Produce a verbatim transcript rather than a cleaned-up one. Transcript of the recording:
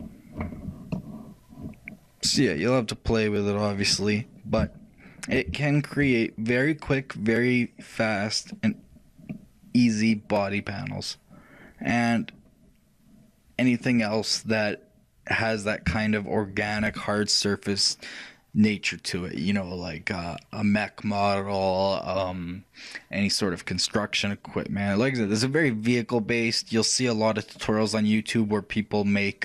So yeah, you'll have to play with it obviously, but it can create very quick, very fast, and easy body panels. And anything else that has that kind of organic hard surface nature to it, you know, like uh, a mech model, um, any sort of construction equipment. Like I said, this is very vehicle based. You'll see a lot of tutorials on YouTube where people make